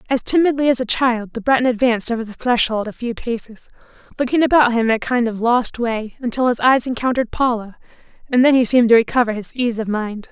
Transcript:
As timidly as a child, the Breton advanced over the threshold a few paces, looking about him in a kind of lost way until his eyes encountered Paula, and then he seemed to recover his ease of mind.